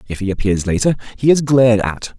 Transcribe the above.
If he appears later, he is glared at.